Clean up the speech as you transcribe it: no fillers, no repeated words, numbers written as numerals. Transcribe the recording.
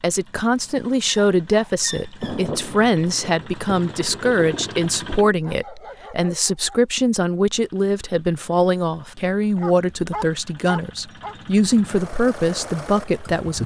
As it constantly showed a deficit, its friends had become discouraged in supporting it, and the subscriptions on which it lived had been falling off. Carrying water to the thirsty gunners, using for the purpose the bucket that was